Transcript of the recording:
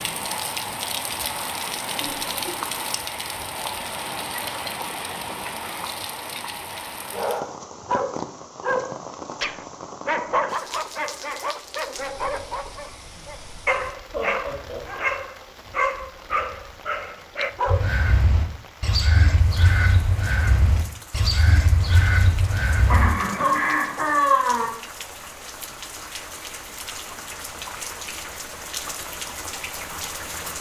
(no speech)